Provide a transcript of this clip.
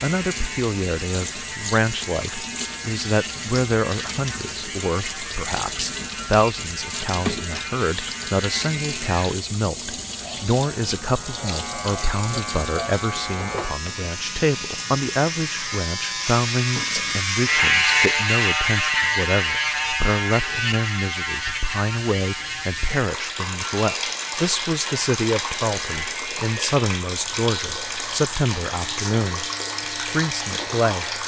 Another peculiarity of ranch life is that where there are hundreds, or perhaps thousands of cows in a herd, not a single cow is milked, nor is a cup of milk or a pound of butter ever seen upon the ranch table. On the average ranch, foundlings and weaklings get no attention whatever, but are left in their misery to pine away and perish from neglect. This was the city of Tarleton, in southernmost Georgia, September afternoon. Streets in clay,